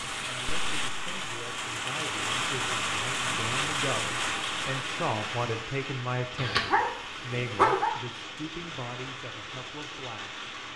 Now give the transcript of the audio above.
And saw what had taken my attention, namely, the stooping bodies of a couple of blacks